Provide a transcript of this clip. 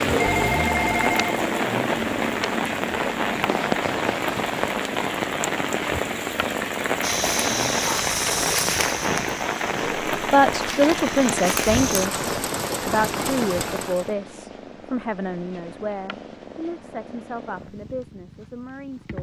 But the little princess Danger, about 2 years before this, from heaven only knows where, he had set himself up in a business as a marine store.